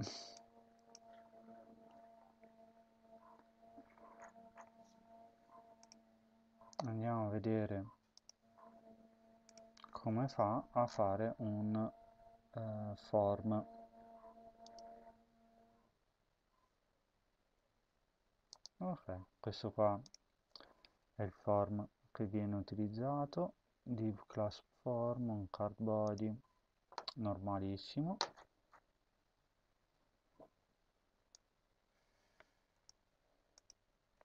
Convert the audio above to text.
Andiamo a vedere come fa a fare un form. Ok, questo qua è il form che viene utilizzato, div class form, un card body normalissimo.